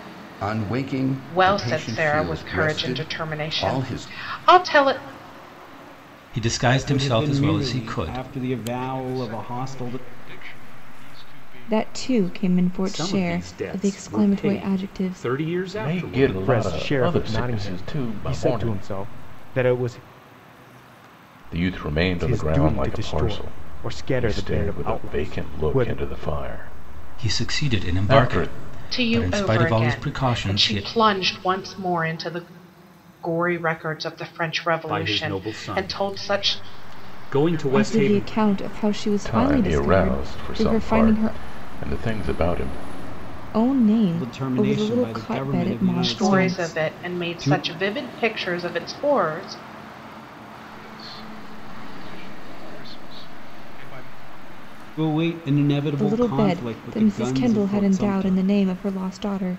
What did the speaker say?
On waking, well, said Sarah with courage and determination. I'll tell it. He disguised himself as well as he could. After the avowal of a hostile... That too came in Fort's share of the exclamatory adjectives. 30 years after. The press sheriff of Nottingham too. He said to himself that it was the youth remained on the ground like a parcel, or scatter the band with a vacant look into the fire. He succeeded in embarking, but in spite of all his precautions, and she plunged once more into the gory records of the French Revolution and told such going to West Haven. The account of how she was finally discovered through her finding her and the things about him own name over the little hotbed at Mons. Stories of it and made such vivid pictures of its horrors. Will wait an inevitable the little bed that Mrs. Kendall had endowed in the name of her lost daughter